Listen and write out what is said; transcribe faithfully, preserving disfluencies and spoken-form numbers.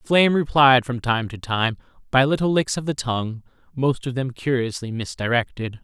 Flame replied from time to time by little licks of the tongue, most of them curiously misdirected.